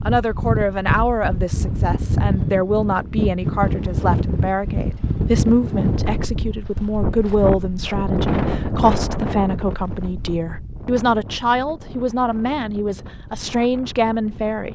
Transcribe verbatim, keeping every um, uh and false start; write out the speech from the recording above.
Another quarter of an hour of this success, and there will not be any cartridges left in the barricade. This movement, executed with more good will than strategy, cost the Fannicot Company dear. He was not a child, he was not a man, he was a strange gamin fairy.